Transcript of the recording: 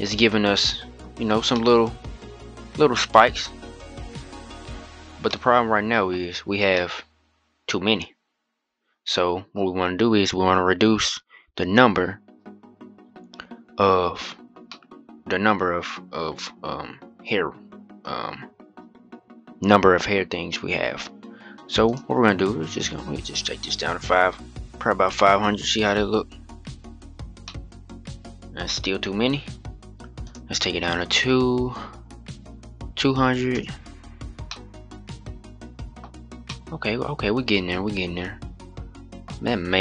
is giving us, you know, some little spikes. But the problem right now is we have too many. So what we want to do is we want to reduce the number of hair things we have. So what we're gonna do is just take this down to 5, probably about 500. See how they look? That's still too many. Let's take it down to 200. Okay, we're getting there. That